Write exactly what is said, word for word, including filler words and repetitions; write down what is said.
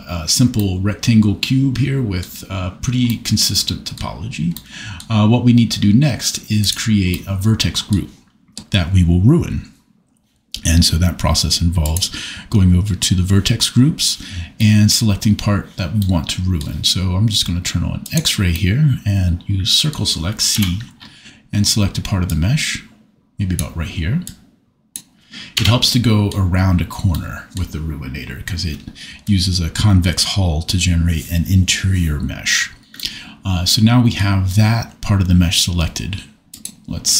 a simple rectangle cube here with a pretty consistent topology. Uh, what we need to do next is create a vertex group that we will ruin. And so that process involves going over to the vertex groups and selecting part that we want to ruin. So I'm just going to turn on X-ray here and use circle select C and select a part of the mesh, maybe about right here. It helps to go around a corner with the Ruinator because it uses a convex hull to generate an interior mesh. Uh, so now we have that part of the mesh selected. Let's